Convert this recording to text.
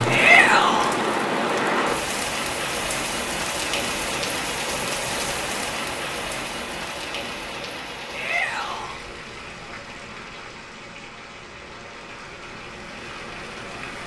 (no speech)